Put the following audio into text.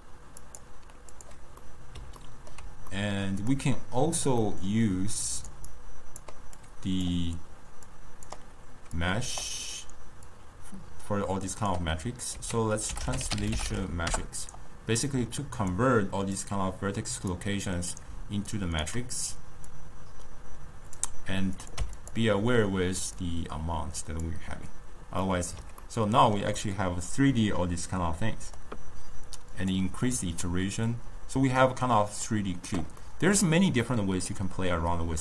And we can also use the mesh for all these kind of metrics. So let's translation matrix, basically to convert all these kind of vertex locations into the matrix, and be aware with the amounts that we're having. Otherwise, so now we actually have 3D all these kind of things, and increase the iteration. So we have kind of 3D cube. There's many different ways you can play around with